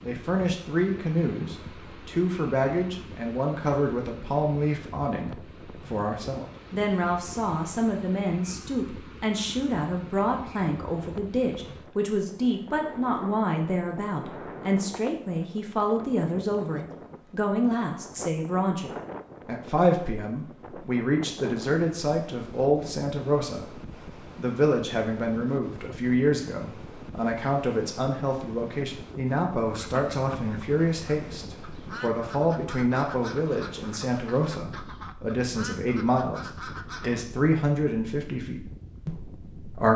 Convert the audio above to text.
They furnished 3 canoes, 2 for baggage and 1 covered with a palm leaf awning for ourselves. Then Ralph saw some of the men stoop and shoot out a broad plank over the ditch, which was deep but not wide thereabout, and straightway he followed the others over it, going last save Roger. At 5 p.m. we reached the deserted site of old Santa Rosa, the village having been removed a few years ago on account of its unhealthy location. Napo starts off in furious haste, for the fall between Napo village and Santa Rosa, a distance of 80 miles, is 350 feet. Our